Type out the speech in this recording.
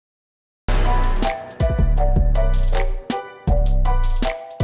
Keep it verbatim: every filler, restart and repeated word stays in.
(no speech)